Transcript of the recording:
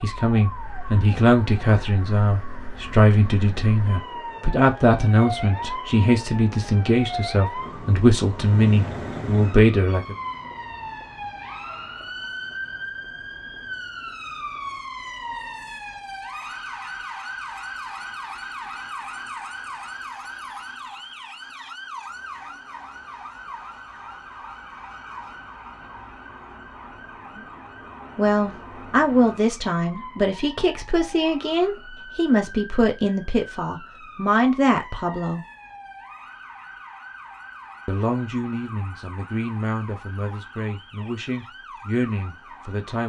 He's coming, and he clung to Catherine's arm, striving to detain her. But at that announcement, she hastily disengaged herself and whistled to Minnie, who obeyed her like a... Well, I will this time, but if he kicks pussy again, he must be put in the pitfall. Mind that, Pablo. The long June evenings on the green mound of her mother's grave, and wishing, yearning for the time